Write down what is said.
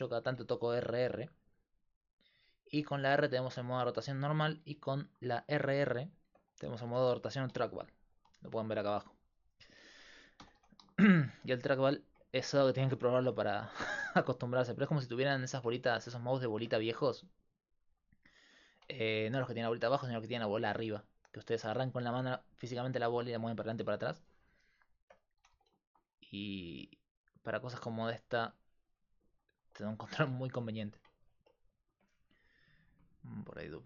Yo cada tanto toco RR. Y con la R tenemos el modo de rotación normal. Y con la RR tenemos el modo de rotación trackball. Lo pueden ver acá abajo. Y el trackball es algo que tienen que probarlo para acostumbrarse. Pero es como si tuvieran esas bolitas, esos mouse de bolita viejos. No los que tienen la bolita abajo, sino los que tienen la bola arriba. Que ustedes agarran con la mano físicamente la bola y la mueven para adelante y para atrás. Y para cosas como esta, te da un control muy conveniente. Por ahí